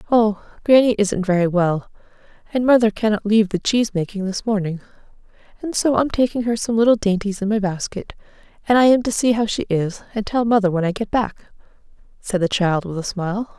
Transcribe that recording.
"Oh, Granny isn't very well, and Mother cannot leave the cheese-making this morning, and so I'm taking her some little dainties in my basket, and I am to see how she is and tell Mother when I get back," said the child with a smile.